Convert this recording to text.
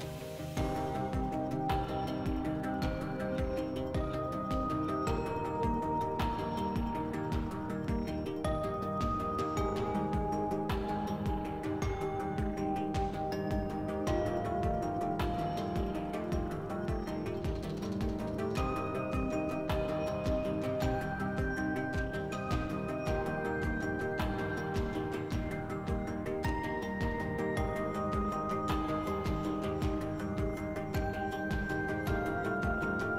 (no speech)